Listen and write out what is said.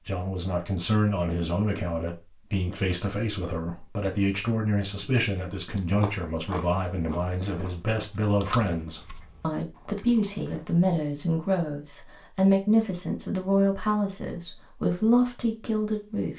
John was not concerned on his own account at being face-to-face with her, but at the extraordinary suspicion that this conjuncture must revive in the minds of his best beloved friends. The beauty of the meadows and groves, and magnificence of the royal palaces, with lofty gilded roofs